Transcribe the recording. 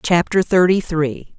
Chapter 33.